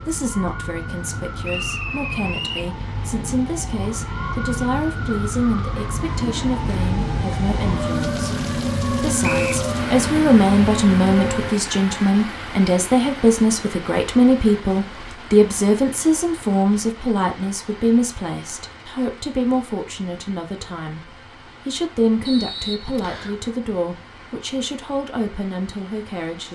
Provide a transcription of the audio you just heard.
This is not very conspicuous, nor can it be, since in this case, the desire of pleasing and the expectation of gain have no influence. Besides, as we remain but a moment with these gentlemen, and as they have business with a great many people, the observances and forms of politeness would be misplaced. Hope to be more fortunate another time. He should then conduct her politely to the door, which he should hold open until her carriage